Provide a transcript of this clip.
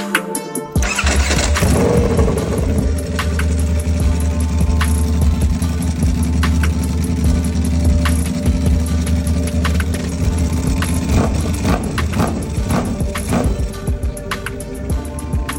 (no speech)